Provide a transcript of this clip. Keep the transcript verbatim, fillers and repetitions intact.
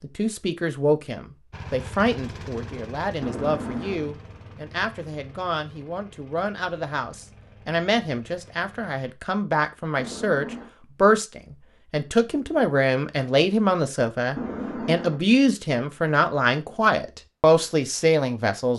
The two speakers woke him. They frightened poor dear lad in his love for you, and after they had gone, he wanted to run out of the house. And I met him just after I had come back from my search, bursting, and took him to my room and laid him on the sofa and abused him for not lying quiet. Mostly sailing vessels